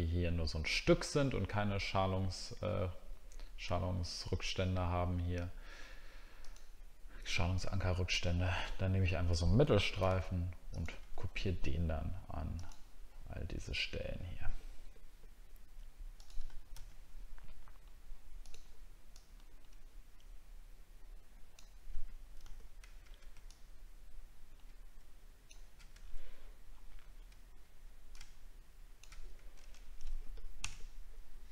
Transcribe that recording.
hier nur so ein Stück sind und keine Schalungsrückstände haben hier. Schalungsankerrückstände. Dann nehme ich einfach so einen Mittelstreifen und kopiere den dann an all diese Stellen hier.